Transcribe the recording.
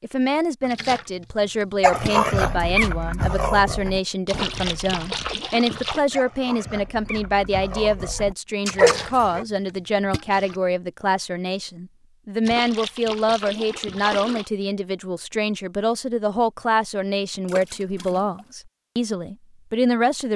If a man has been affected pleasurably or painfully by anyone of a class or nation different from his own, and if the pleasure or pain has been accompanied by the idea of the said stranger as cause under the general category of the class or nation, the man will feel love or hatred not only to the individual stranger but also to the whole class or nation whereto he belongs, easily. But in the rest of the